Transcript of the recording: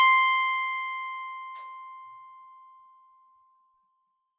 (no speech)